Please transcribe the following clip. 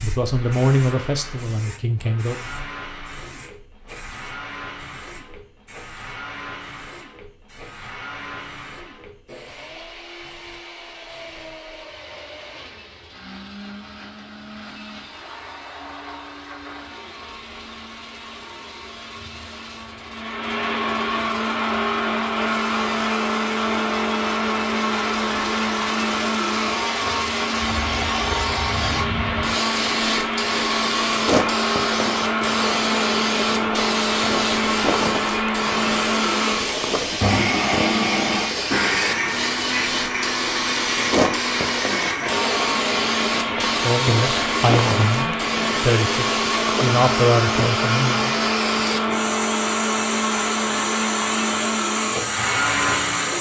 It was on the morning of a festival and the king came with up. I am 36 yıl after return from England.